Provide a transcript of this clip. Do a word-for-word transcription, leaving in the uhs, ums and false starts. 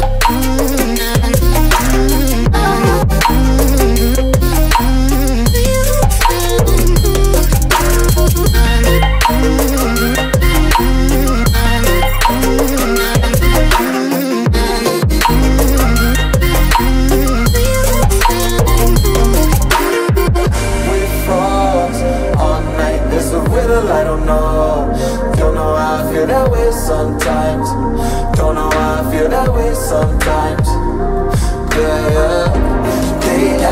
I don't know, don't know how I feel that way sometimes. Don't know how I feel that way sometimes. Yeah, yeah.